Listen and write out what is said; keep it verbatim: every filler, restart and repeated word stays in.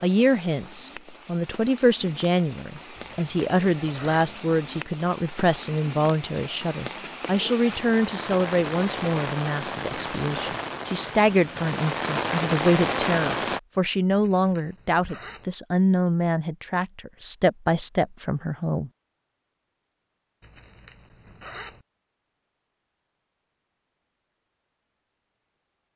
A year hence, on the twenty-first of January, as he uttered these last words he could not repress an involuntary shudder, I shall return to celebrate once more the Mass of Expiation. She staggered for an instant under the weight of terror, for she no longer doubted that this unknown man had tracked her step by step from her home.